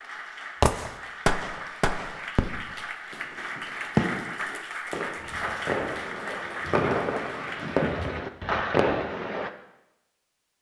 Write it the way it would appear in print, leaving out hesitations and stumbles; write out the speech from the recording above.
(no speech)